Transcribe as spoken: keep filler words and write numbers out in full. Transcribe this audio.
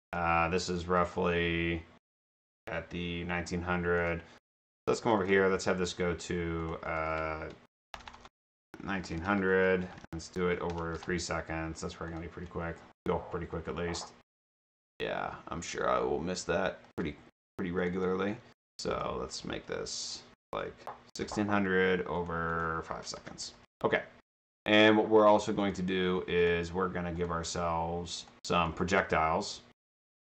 Uh, this is roughly at the nineteen hundred. Let's come over here. Let's have this go to uh, nineteen hundred. Let's do it over three seconds. That's probably going to be pretty quick. Go pretty quick at least. Yeah, I'm sure I will miss that pretty pretty regularly. So let's make this like sixteen hundred over five seconds. Okay. And what we're also going to do is we're going to give ourselves some projectiles.